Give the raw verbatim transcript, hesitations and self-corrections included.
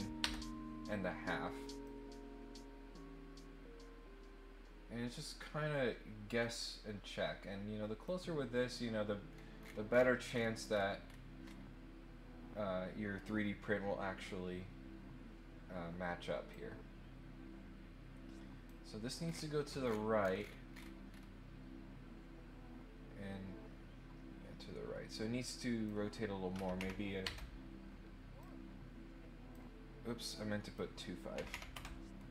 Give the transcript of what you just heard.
and a half. And it's just kind of guess and check. And, you know, the closer with this, you know, the, the better chance that uh, your three D print will actually uh, match up here. So this needs to go to the right. And yeah, to the right. So it needs to rotate a little more. Maybe a... Oops, I meant to put two five.